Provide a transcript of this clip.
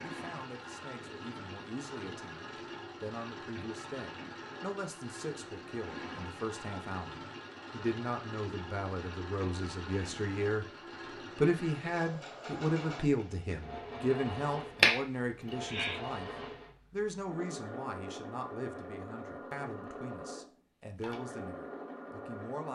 he found that the snakes were even more easily attacked than on the previous day. No less than 6 were killed in the first half hour. He did not know the Ballad of the Roses of yesteryear, but if he had, it would have appealed to him. Given health and ordinary conditions of life, there is no reason why he should not live to be 100. Battle between us, and there was the nigger, looking more like